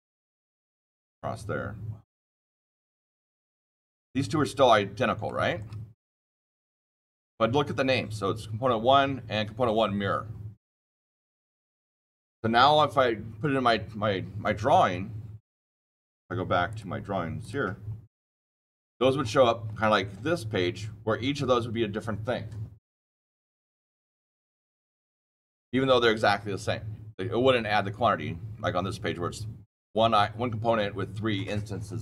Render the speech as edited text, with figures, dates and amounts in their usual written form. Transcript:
Across there. These two are still identical, right? But look at the names. So it's component 1 and component 1 mirror. So now if I put it in my drawing, if I go back to my drawings here, those would show up kind of like this page, where each of those would be a different thing. Even though they're exactly the same. It wouldn't add the quantity, like on this page where it's one component with 3 instances